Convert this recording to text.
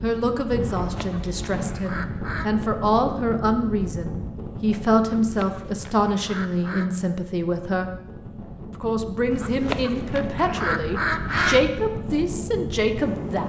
Her look of exhaustion distressed him, and for all her unreason, he felt himself astonishingly in sympathy with her. Of course, brings him in perpetually. Jacob this and Jacob that.